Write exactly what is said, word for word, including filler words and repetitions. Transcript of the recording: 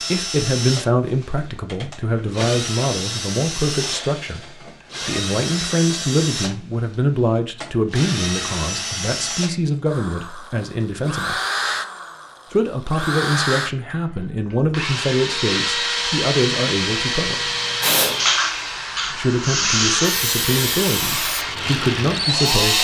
If it had been found impracticable to have devised models of a more perfect structure, the enlightened friends to liberty would have been obliged to abandon the cause of that species of government as indefensible. Should a popular insurrection happen in one of the Confederate states, the others are able to cover. Should attempt to usurp the supreme authority, he could not be supposed